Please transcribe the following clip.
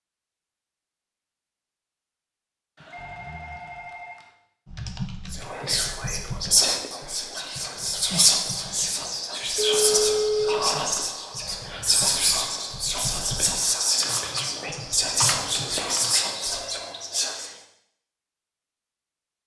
(no speech)